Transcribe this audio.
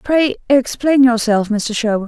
Pray explain yourself, Mr. Sherwood.